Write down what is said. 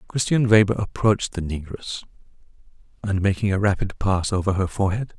Christian Weber approached the negress, and making a rapid pass over her forehead,